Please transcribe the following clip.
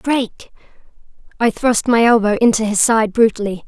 Break! I thrust my elbow into his side brutally.